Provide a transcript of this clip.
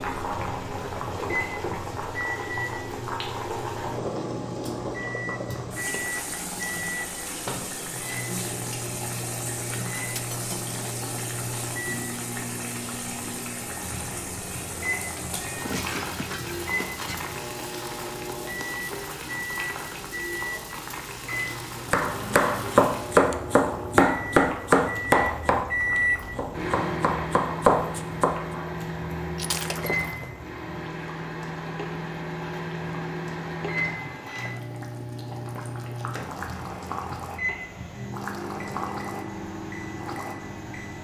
(no speech)